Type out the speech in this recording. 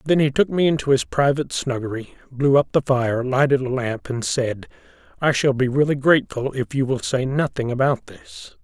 Then he took me into his private snuggery, blew up the fire, lighted a lamp, and said, "I shall be really grateful if you will say nothing about this."